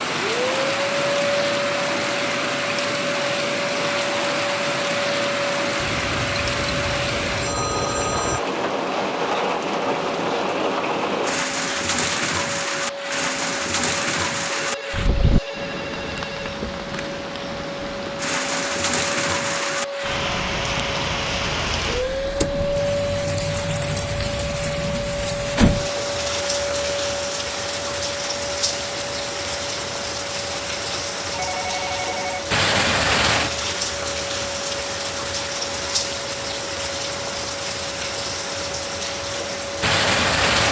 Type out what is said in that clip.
(no speech)